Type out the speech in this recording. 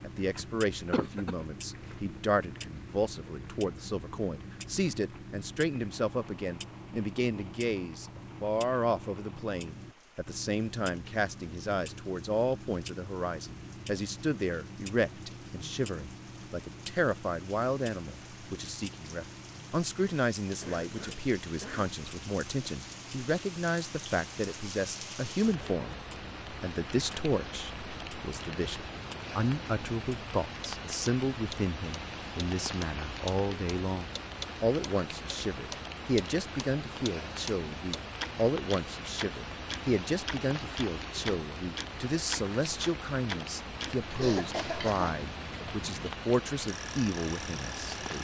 At the expiration of a few moments, he darted convulsively toward the silver coin, seized it, and straightened himself up again, and began to gaze far off over the plain, at the same time casting his eyes towards all points of the horizon. As he stood there, erect and shivering, like a terrified wild animal which is seeking refuge. On scrutinizing this light, which appeared to his conscience with more attention, he recognized the fact that it possessed a human form, and that this torch was the bishop. Unutterable thoughts assembled within him in this manner all day long. All at once he shivered. He had just begun to feel the chill of week. All at once he shivered. He had just begun to feel the chill of week. To this celestial kindness he opposed pride, which is the fortress of evil within us.